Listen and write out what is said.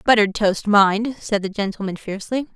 "Buttered toast, mind," said the gentleman fiercely.